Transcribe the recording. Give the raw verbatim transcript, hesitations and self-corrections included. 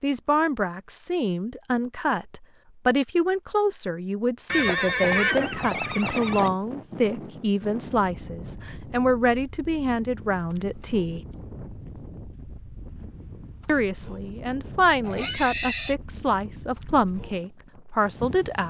These barmbracks seemed uncut, but if you went closer you would see that they had been cut into long, thick, even slices, and were ready to be handed round at tea. Curiously, and finely cut a thick slice of plum cake, parcelled it